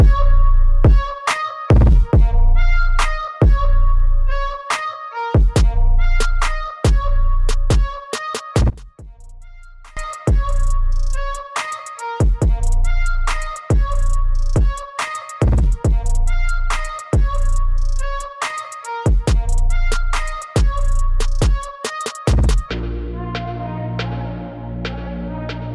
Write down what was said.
(no speech)